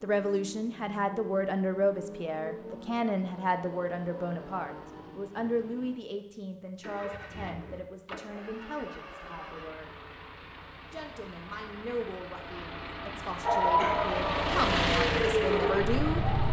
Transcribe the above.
The Revolution had had the word under Robespierre, the Canon had had the word under Bonaparte. It was under Louis XVIII and Charles X that it was the turn of intelligence to have the word. "Gentlemen, my noble ruffians," expostulated Crewe, "come now, this will never do.